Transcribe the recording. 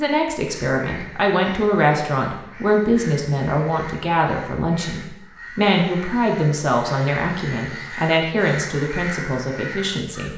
The next experiment, I went to a restaurant where business men are wont to gather for luncheon, men who pride themselves on their acumen and adherence to the principles of efficiency.